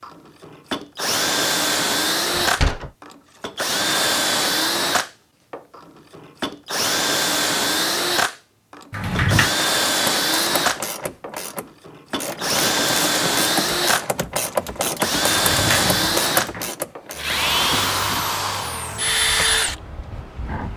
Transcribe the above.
(no speech)